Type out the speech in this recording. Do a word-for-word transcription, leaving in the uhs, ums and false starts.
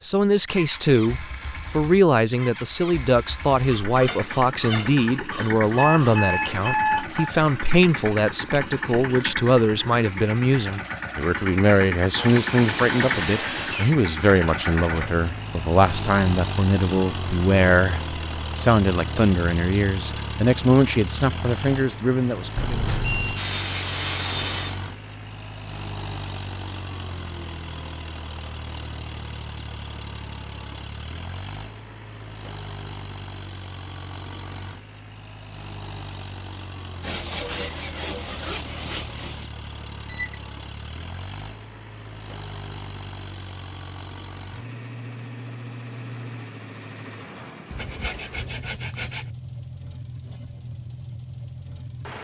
So in this case too, for realizing that the silly ducks thought his wife a fox indeed, and were alarmed on that account, he found painful that spectacle which to others might have been amusing. They were to be married as soon as things brightened up a bit, and he was very much in love with her, but the last time that formidable beware sounded like thunder in her ears. The next moment she had snapped with her fingers the ribbon that was cutting her.